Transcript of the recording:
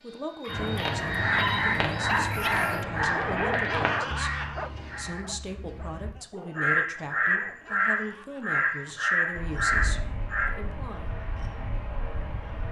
With local journalism, devices for advertising or advertisements. Some staple products will be made attractive by having film actors show their uses. Imply.